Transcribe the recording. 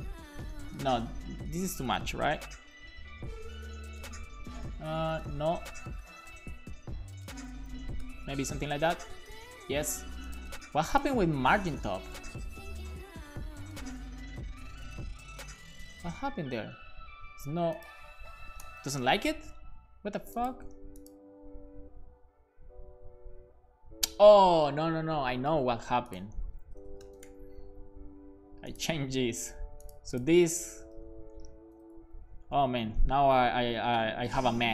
No, this is too much, right? No. Maybe something like that. Yes. What happened with margin top? What happened there? No. Doesn't like it? What the fuck? Oh, no. I know what happened. I changed this. So this. Oh man, now I have a mess.